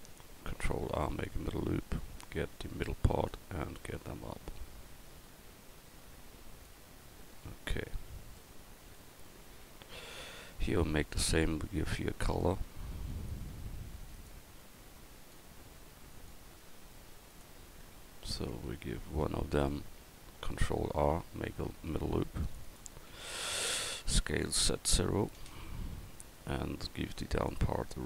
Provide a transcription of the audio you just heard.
Control R, make a middle loop, get the middle part and get them up. Okay. Here we'll make the same, we give you a color. So we give one of them Control R, make a middle loop, scale set 0, and give the down part a